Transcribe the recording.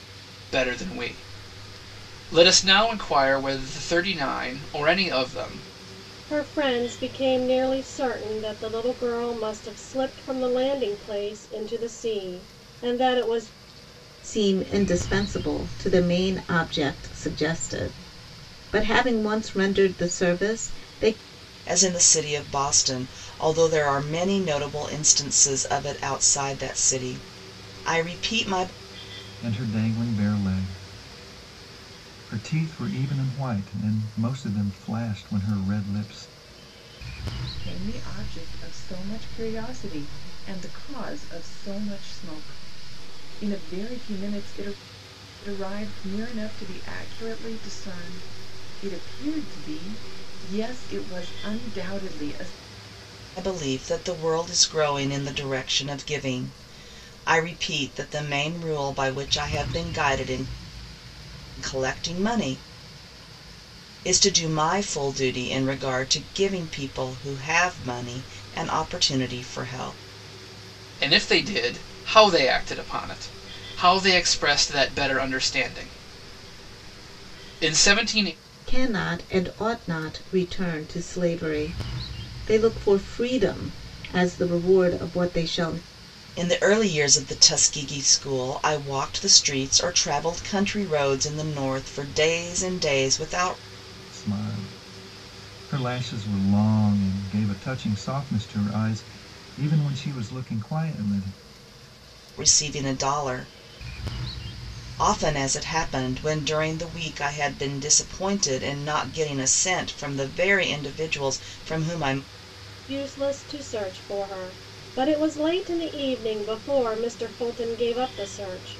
better than we. Let us now inquire whether the 39, or any of them, her friends became nearly certain that the little girl must have slipped from the landing place into the sea, and that it was seem indispensable to the main object suggested. But having once rendered the service, they, as in the city of Boston, although there are many notable instances of it outside that city, I repeat my and her dangling bare leg. Her teeth were even and white, and most of them flashed when her red lips became the object of so much curiosity and the cause of so much smoke. In a very few minutes it arrived near enough to be accurately discerned. It appeared to be, yes, it was undoubtedly a... I believe that the world is growing in the direction of giving. I repeat that the main rule by which I have been guided in collecting money is to do my full duty in regard to giving people who have money an opportunity for help. And if they did, how they acted upon it, how they expressed that better understanding. In 17... cannot and ought not return to slavery. They look for freedom as the reward of what they shall. In the early years of the Tuskegee School, I walked the streets or traveled country roads in the North for days and days without smile. Her lashes were long and gave a touching softness to her eyes, even when she was looking quiet a minute. Receiving $1. Often as it happened, when during the week I had been disappointed in not getting a cent from the very individuals from whom I useless to search for her. But it was late in the evening before Mr. Fulton gave up the search.